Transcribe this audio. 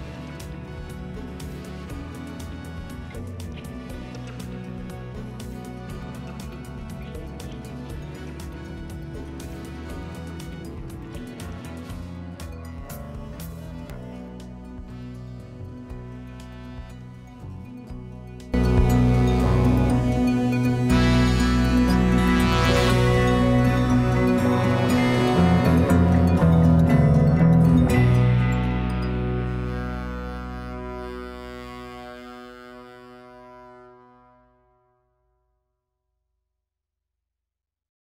(no speech)